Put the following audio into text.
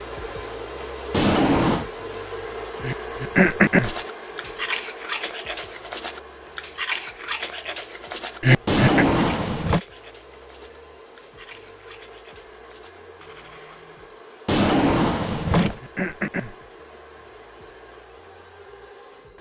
(no speech)